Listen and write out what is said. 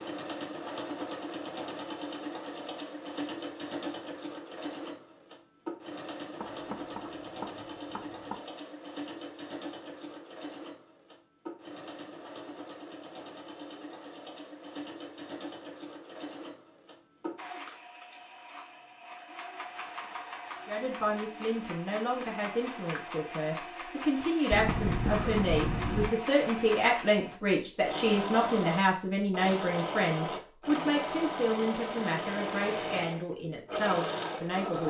Dreaded by Miss Linton no longer has influence with her. The continued absence of her niece, with the certainty at length reached that she is not in the house of any neighbouring friend, would make concealment of the matter a grave scandal in itself. The neighbourhood